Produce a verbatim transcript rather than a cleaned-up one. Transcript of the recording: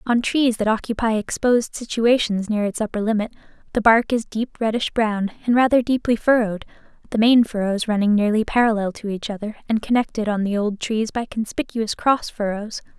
On trees that occupy exposed situations near its upper limit, the bark is deep reddish-brown and rather deeply furrowed, the main furrows running nearly parallel to each other and connected on the old trees by conspicuous cross furrows,